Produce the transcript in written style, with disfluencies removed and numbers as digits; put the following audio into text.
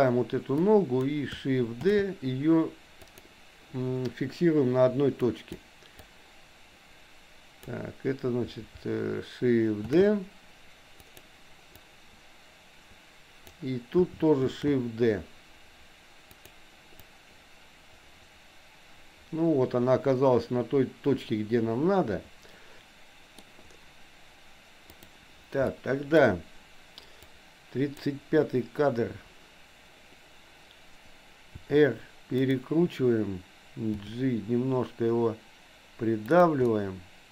Вот эту ногу и Shift-D ее фиксируем на одной точке. Так, это значит Shift-D. И тут тоже Shift-D. Ну вот она оказалась на той точке, где нам надо. Так, тогда 35-й кадр. R перекручиваем. G немножко его придавливаем.